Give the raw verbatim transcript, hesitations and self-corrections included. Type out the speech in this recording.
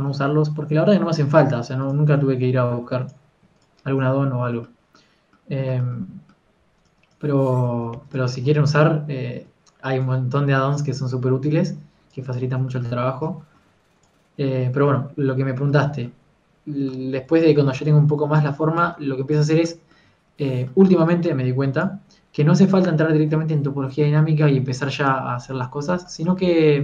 usarlos, porque la verdad que no me hacen falta, o sea, no, nunca tuve que ir a buscar algún addon o algo. Eh, pero, pero si quieren usar, eh, hay un montón de addons que son súper útiles, que facilitan mucho el trabajo. Eh, pero bueno, lo que me preguntaste, después de cuando yo tengo un poco más la forma, lo que empiezo a hacer es, eh, últimamente me di cuenta que no hace falta entrar directamente en topología dinámica y empezar ya a hacer las cosas, sino que